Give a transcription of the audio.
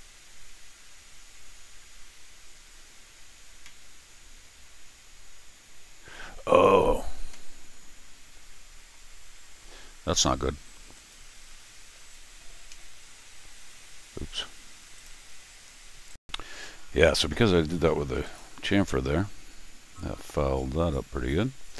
Oh. That's not good. Oops. Yeah, so because I did that with the chamfer there, that fouled that up pretty good.